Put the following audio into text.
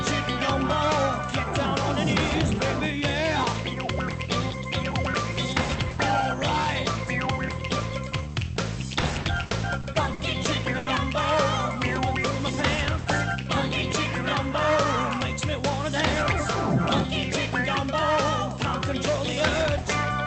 (no speech)